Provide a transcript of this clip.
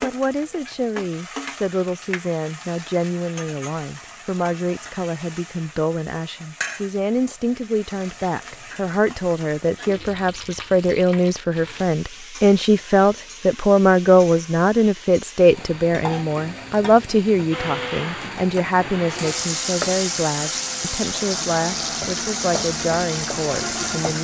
"But what is it, chérie?" said little Suzanne, now genuinely alarmed, for Marguerite's color had become dull and ashen. Suzanne instinctively turned back. Her heart told her that here perhaps was further ill news for her friend, and she felt that poor Margot was not in a fit state to bear any more. "I love to hear you talking, and your happiness makes me so very glad." A contemptuous laugh, which was like a jarring chord in the